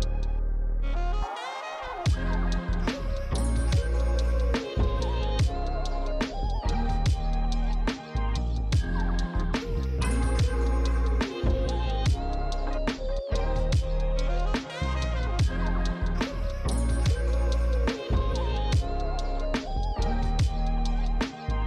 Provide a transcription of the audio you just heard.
(no speech)